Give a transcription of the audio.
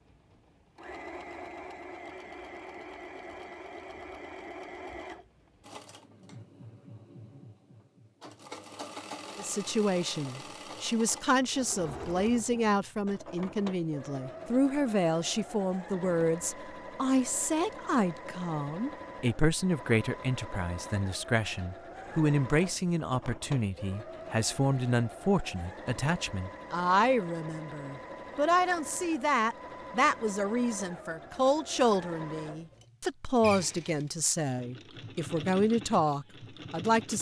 The situation. She was conscious of blazing out from it inconveniently. Through her veil, she formed the words, "I said I'd come." A person of greater enterprise than discretion, who in embracing an opportunity has formed an unfortunate attachment. I remember, but I don't see that. That was a reason for cold shouldering me. It paused again to say, if we're going to talk, I'd like to